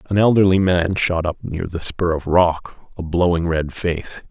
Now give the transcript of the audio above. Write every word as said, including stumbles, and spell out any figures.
An elderly man shot up near the spur of rock, a blowing red face.